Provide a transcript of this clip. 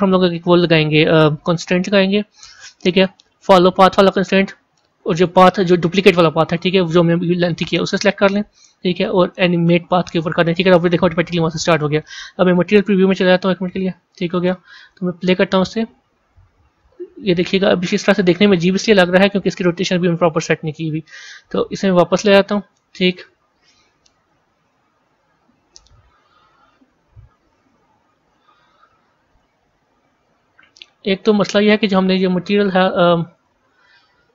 हम लोग वो लगाएंगे कंस्ट्रेंट लगाएंगे, ठीक है, फॉलो पाथ वाला कंस्ट्रेंट, और जो पाथ जो डुप्लीकेट वाला पाथ है, ठीक है, जो हमने लेंथ किया उसे सेलेक्ट कर लें, ठीक है, और एनिमेट पाथ के ऊपर कर दें, ठीक है। अब देखो ऑटोमेटिकली वहाँ से स्टार्ट हो गया। अब मैं मटेरियल प्रीव्यू में चला जाता हूँ 1 मिनट के लिए, ठीक हो गया। तो मैं प्ले करता हूँ उससे, ये देखिएगा अब इस तरह से देखने में अजीब इसलिए लग रहा है क्योंकि इसकी रोटेशन भी हम प्रॉपर सेट नहीं की हुई। तो इसे मैं वापस ले जाता हूँ, ठीक, एक तो मसला यह है कि जो हमने ये मटेरियल है